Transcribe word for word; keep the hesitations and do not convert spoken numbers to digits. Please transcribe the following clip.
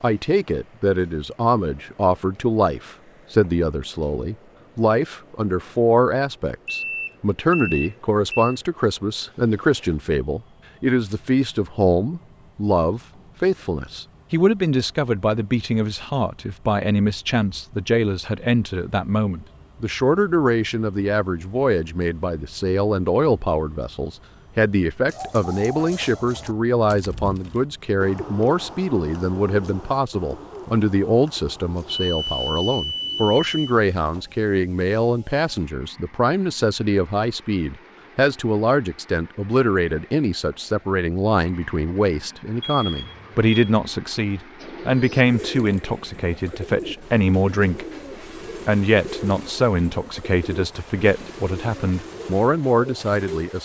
"I take it that it is homage offered to life," said the other slowly. "Life under four aspects. Maternity corresponds to Christmas and the Christian fable. It is the feast of home, love, faithfulness." He would have been discovered by the beating of his heart if by any mischance the jailers had entered at that moment. The shorter duration of the average voyage made by the sail and oil-powered vessels had the effect of enabling shippers to realize upon the goods carried more speedily than would have been possible under the old system of sail power alone. For ocean greyhounds carrying mail and passengers, the prime necessity of high speed has to a large extent obliterated any such separating line between waste and economy. But he did not succeed, and became too intoxicated to fetch any more drink, and yet not so intoxicated as to forget what had happened. More and more decidedly